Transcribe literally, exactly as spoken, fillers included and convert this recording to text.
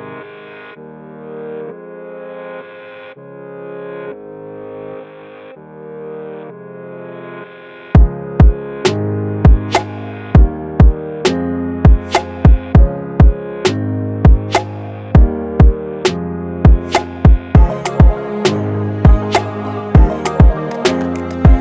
(no speech)